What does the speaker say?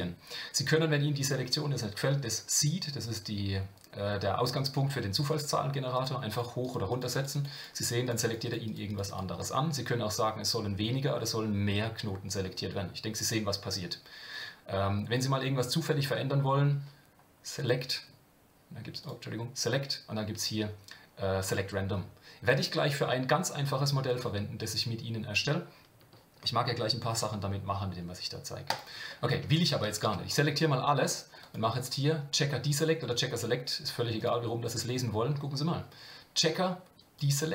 Sie können, wenn Ihnen die Selektion jetzt gefällt, das Seed, das ist der Ausgangspunkt für den Zufallszahlengenerator, einfach hoch oder runter setzen. Sie sehen, dann selektiert er Ihnen irgendwas anderes an. Sie können auch sagen, es sollen weniger oder es sollen mehr Knoten selektiert werden. Ich denke, Sie sehen, was passiert. Wenn Sie mal irgendwas zufällig verändern wollen, Select, dann gibt es Select und dann gibt es hier Select Random. Werde ich gleich für ein ganz einfaches Modell verwenden, das ich mit Ihnen erstelle. Ich mag ja gleich ein paar Sachen damit machen, mit dem, was ich da zeige. Okay, will ich aber jetzt gar nicht. Ich selektiere mal alles und mache jetzt hier Checker Deselect oder Checker Select. Ist völlig egal, warum das es lesen wollen. Gucken Sie mal. Checker Deselect.